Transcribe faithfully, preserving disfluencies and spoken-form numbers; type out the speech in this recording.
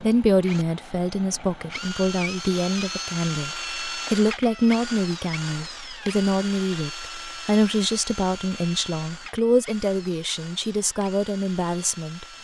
Then Beardy felt in his pocket and pulled out the end of a candle. It looked like an ordinary candle, with an ordinary wick, and it was just about an inch long. Close interrogation, she discovered an embarrassment